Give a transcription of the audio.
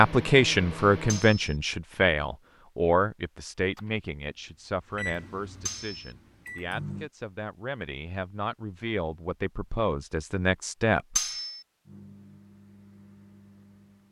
application for a convention should fail, or if the state making it should suffer an adverse decision, the advocates of that remedy have not revealed what they proposed as the next step.